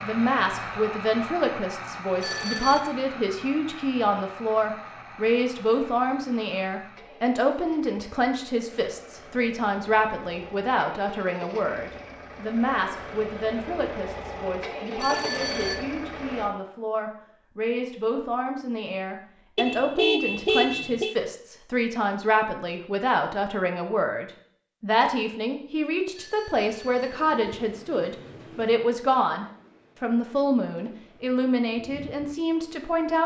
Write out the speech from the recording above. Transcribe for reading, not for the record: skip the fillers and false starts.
The mask with the ventriloquist's voice deposited his huge key on the floor, raised both arms in the air, and opened and clenched his fists 3 times rapidly without uttering a word. The mask with the ventriloquist's voice deposited his huge key on the floor, raised both arms in the air, and opened and clenched his fists 3 times rapidly without uttering a word. That evening he reached the place where the cottage had stood, but it was gone. From the full moon, illuminated and seemed to point out